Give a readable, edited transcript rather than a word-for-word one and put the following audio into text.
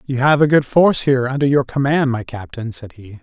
"You have a good force here under your command, my captain," said he.